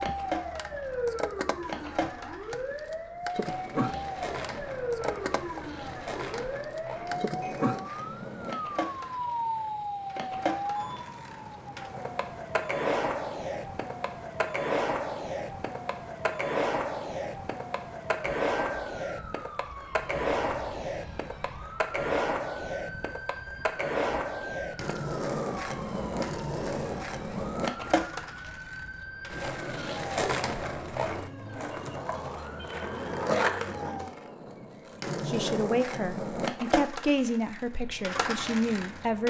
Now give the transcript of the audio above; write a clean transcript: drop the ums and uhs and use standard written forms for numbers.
She should awake her, and kept gazing at her picture till she knew every